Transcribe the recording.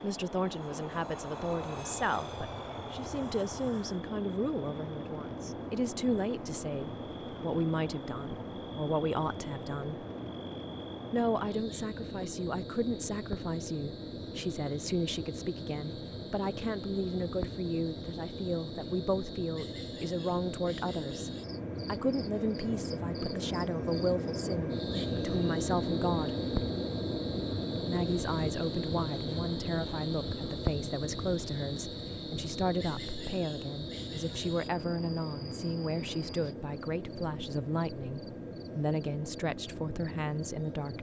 Mr. Thornton was in habits of authority himself, but she seemed to assume some kind of rule over him at once. It is too late to say what we might have done, or what we ought to have done. "No, I don't sacrifice you. I couldn't sacrifice you," she said as soon as she could speak again. "But I can't believe in a good for you that I feel, that we both feel, is a wrong toward others. I couldn't live in peace if I put the shadow of a willful sin between myself and God." Maggie's eyes opened wide in one terrified look at the face that was close to hers, and she started up, pale again, as if she were ever and anon seeing where she stood by great flashes of lightning, and then again stretched forth her hands in the darkness.